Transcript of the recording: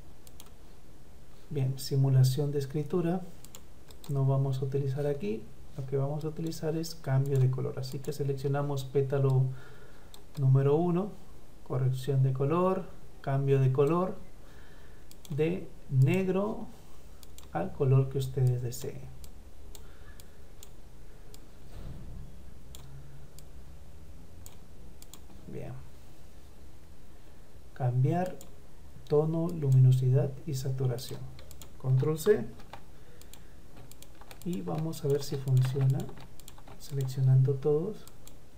Bien, simulación de escritura no vamos a utilizar aquí, lo que vamos a utilizar es cambio de color, así que seleccionamos pétalo número 1, corrección de color, cambio de color de negro al color que ustedes deseen. Bien, cambiar tono, luminosidad y saturación. Control C y vamos a ver si funciona seleccionando todos.